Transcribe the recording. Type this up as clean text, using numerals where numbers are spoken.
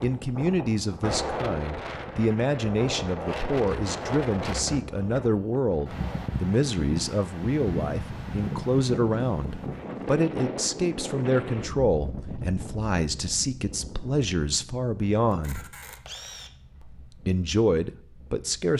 In communities of this kind, the imagination of the poor is driven to seek another world. The miseries of real life enclose it around, but it escapes from their control and flies to seek its pleasures far beyond. Enjoyed, but scarce